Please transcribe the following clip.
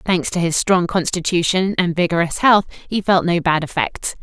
Thanks to his strong constitution and vigorous health, he felt no bad effects.